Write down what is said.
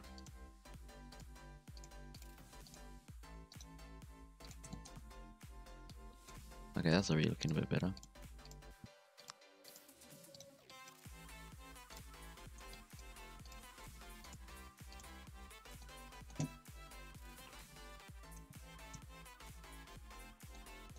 Okay, that's already looking a bit better.